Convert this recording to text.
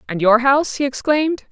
"And your house?" he exclaimed.